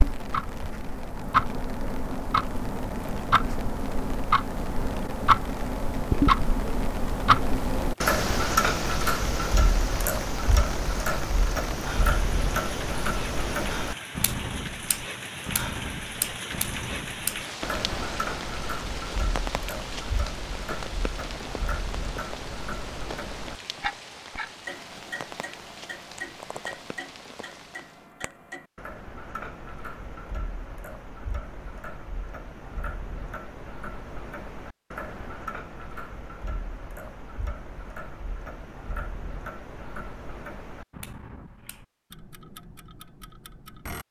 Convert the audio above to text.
(no speech)